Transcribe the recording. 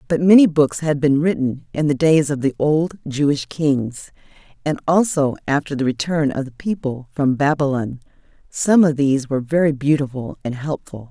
But many books had been written in the days of the old Jewish kings, and also after the return of the people from Babylon. Some of these were very beautiful and helpful.